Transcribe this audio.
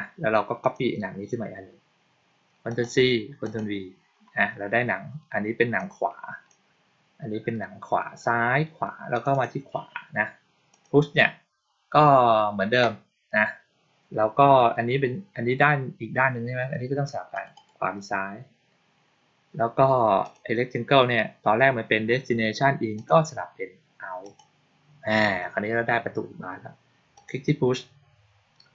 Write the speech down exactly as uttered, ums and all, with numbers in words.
แล้วเราก็ copy หนังนี้ขึ้นมาอันนึง Ctrl C Ctrl V อ่ะเราได้หนังอันนี้เป็นหนังขวาอันนี้เป็นหนังขวาซ้ายขวาแล้วก็มาที่ขวานะ push เนี่ยก็เหมือนเดิมนะแล้วก็อันนี้เป็นอันนี้ด้านอีกด้านหนึ่งใช่ไหมอันนี้ก็ต้องสลับกันขวาเป็นซ้ายแล้วก็ rectangle เนี่ยตอนแรกมันเป็น destination in ก็สลับเป็น out อ่าคราวนี้เราได้ประตูอีกบานแล้วคลิกที่ push